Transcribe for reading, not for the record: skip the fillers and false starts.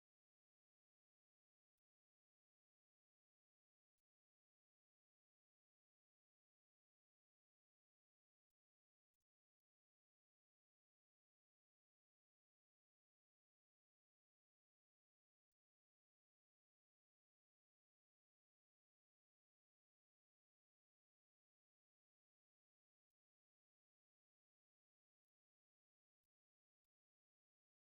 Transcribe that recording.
(no speech)